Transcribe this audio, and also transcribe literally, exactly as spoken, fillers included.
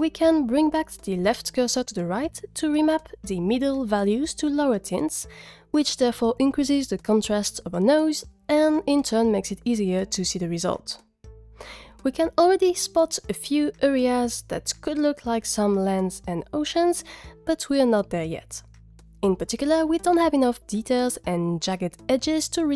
We can bring back the left cursor to the right to remap the middle values to lower tints, which therefore increases the contrast of our nose and in turn makes it easier to see the result. We can already spot a few areas that could look like some lands and oceans, but we are not there yet. In particular, we don't have enough details and jagged edges to